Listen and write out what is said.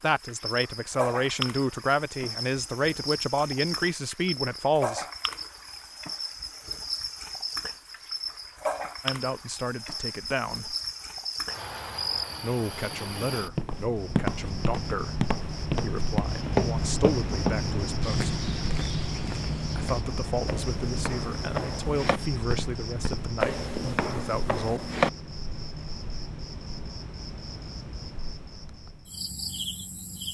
That is the rate of acceleration due to gravity, and is the rate at which a body increases speed when it falls. Climbed out and started to take it down. "No catch 'em letter, no catch 'em doctor," he replied, and walked stolidly back to his post. I thought that the fault was with the receiver, and I toiled feverishly the rest of the night, without result.